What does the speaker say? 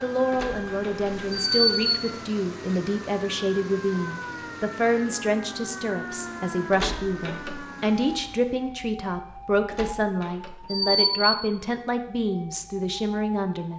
The laurel and rhododendron still reeked with dew in the deep ever-shaded ravine. The ferns drenched his stirrups as he brushed through them, and each dripping treetop broke the sunlight and let it drop in tent-like beams through the shimmering undermist.